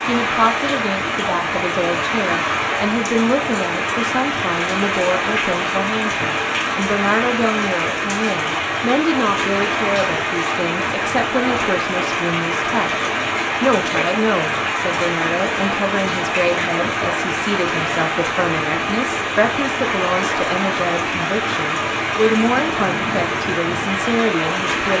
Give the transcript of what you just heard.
He had propped it against the back of his old chair, and had been looking at it for some time when the door opened behind him, and Bernardo del Nero came in. Men did not really care about these things, except when their personal spoon was touched. "No, child, no," said Bernardo, uncovering his grey head as he seated himself with firm erectness that belongs to energetic conviction, where the more inclined affect teeter the sincerity in his political